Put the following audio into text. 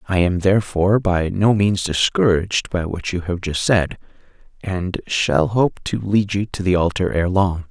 I am therefore by no means discouraged by what you have just said, and shall hope to lead you to the altar ere long.